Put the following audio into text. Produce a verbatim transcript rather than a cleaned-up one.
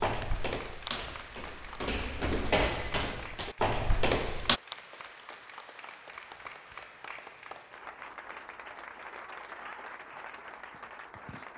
(no speech)